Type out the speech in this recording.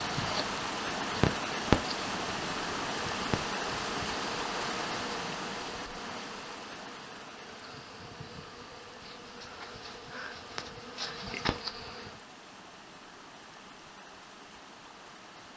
(no speech)